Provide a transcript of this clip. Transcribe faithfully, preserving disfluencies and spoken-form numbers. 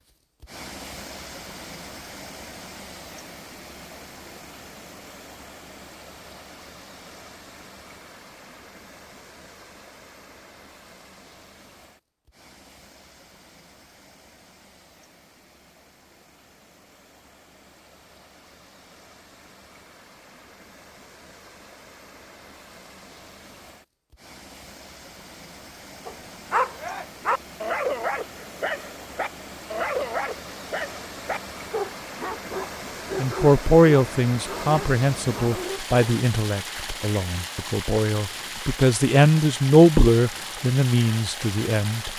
Incorporeal things comprehensible by the intellect alone, the corporeal, because the end is nobler than the means to the end.